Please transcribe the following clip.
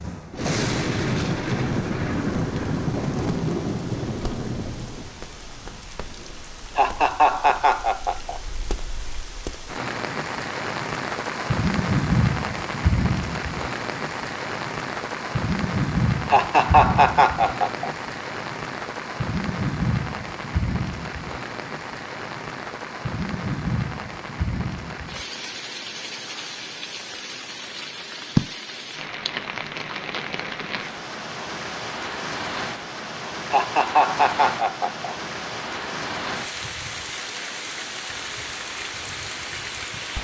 (no speech)